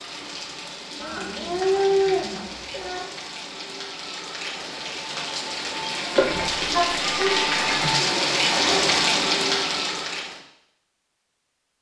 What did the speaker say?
(no speech)